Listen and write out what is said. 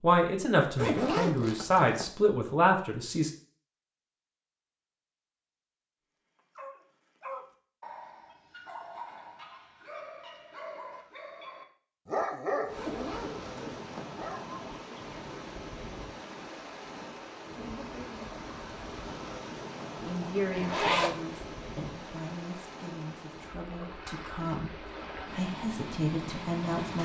Why, it's enough to make a kangaroo's sides split with laughter to see enduring qualities and various feelings of trouble to come. I hesitated to announce my